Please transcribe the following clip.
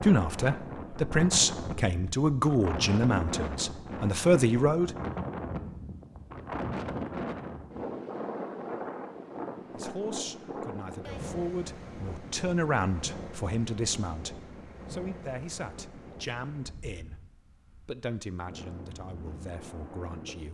Soon after, the prince came to a gorge in the mountains, and the further he rode, his horse could neither go forward nor turn around for him to dismount. So there he sat, jammed in. But don't imagine that I will therefore grant you